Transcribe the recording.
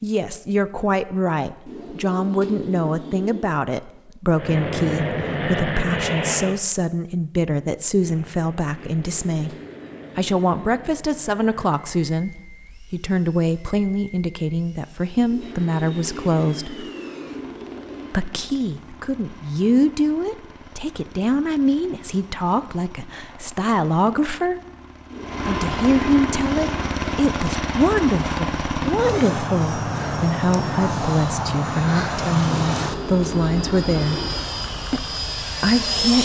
Yes, you're quite right. John wouldn't know a thing about it, broke in Keith, with a passion so sudden and bitter that Susan fell back in dismay. I shall want breakfast at 7 o'clock, Susan. He turned away, plainly indicating that for him the matter was closed. But Keith, couldn't you do it? Take it down, I mean, as he talked like a stylographer? And to hear him tell it was wonderful, wonderful. And how I blessed you for not telling me those lines were there. I can't